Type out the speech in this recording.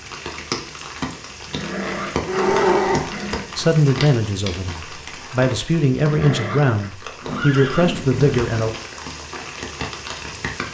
Sudden advantages over them. By disputing every inch of ground, he repressed the vigor and